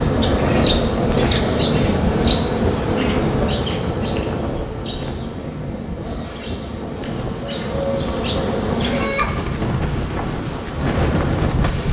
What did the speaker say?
(no speech)